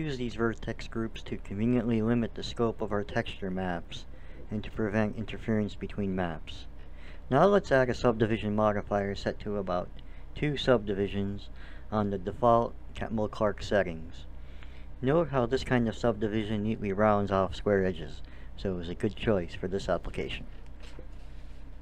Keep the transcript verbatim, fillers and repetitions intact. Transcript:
use these vertex groups to conveniently limit the scope of our texture maps and to prevent interference between maps. Now let's add a subdivision modifier set to about two subdivisions on the default Catmull-Clark settings. Note how this kind of subdivision neatly rounds off square edges, so it was a good choice for this application.